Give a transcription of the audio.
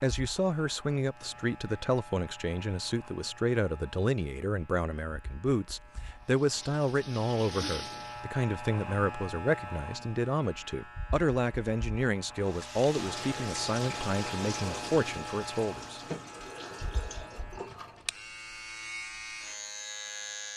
As you saw her swinging up the street to the telephone exchange in a suit that was straight out of the Delineator and brown American boots, there was style written all over her, the kind of thing that Mariposa recognized and did homage to. Utter lack of engineering skill was all that was keeping the Silent Pine from making a fortune for its holders.